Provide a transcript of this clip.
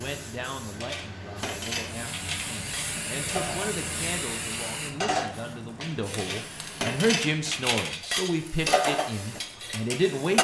went down the lightning rod a little after and took one of the candles along and listened under the window hole and heard Jim snoring. So we pitched it in, and it didn't wake